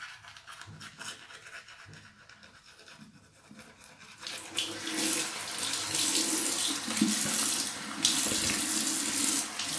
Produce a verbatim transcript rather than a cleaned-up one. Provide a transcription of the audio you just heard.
(no speech)